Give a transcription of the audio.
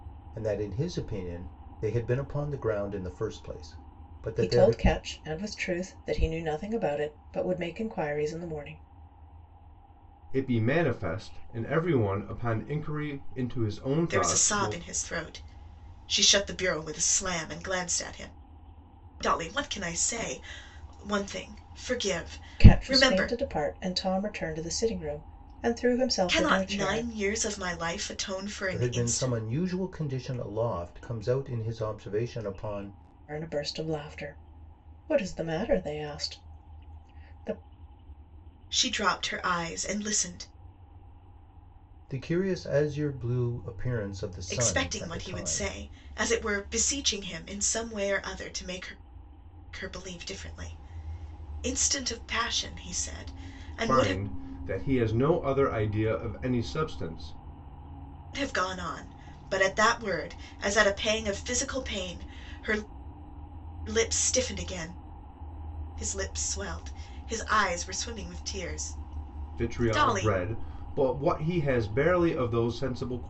and that in his opinion they had been upon the ground in the first place. But that he told Ketch, and with truth, that he knew nothing about it, but would make inquiries in the morning. It be manifest, and every one upon inquiry into his own thoughts... There was a sob in his throat. She shut the bureau with a slam and glanced at him. Dolly, what can I say? One thing. Forgive. Ketch was fain to depart, and Tom returned to the sitting room, and threw himself into a chair. Cannot 9 years of my life atone for an instant? There had been some unusual condition aloft, comes out in his observation upon... in a burst of laughter. "What is the matter?" they asked. She dropped her eyes and listened. The curious azure blue appearance of the sun, expecting what he would say, as it were beseeching him in some way or other to make her believe differently. Instant of passion, he said, and find that he has no other idea of any substance. Would have gone on, but at that word, as at a pang of physical pain, her lips stiffened again. His lips swelled. His eyes were swimming with tears. Vitriol red, but what he has barely of those sensible